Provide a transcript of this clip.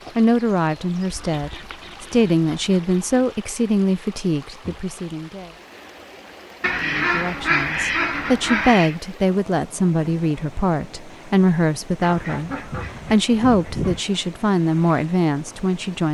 A note arrived in her stead, stating that she had been so exceedingly fatigued the preceding day that she begged they would let somebody read her part, and rehearse without her, and she hoped that she should find them more advanced when she joined